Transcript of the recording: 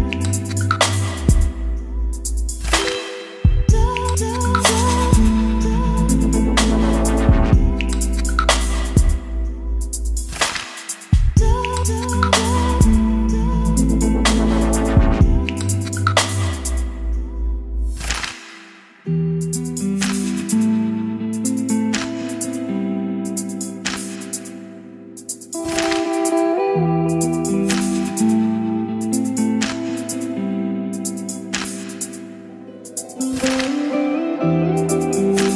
(no speech)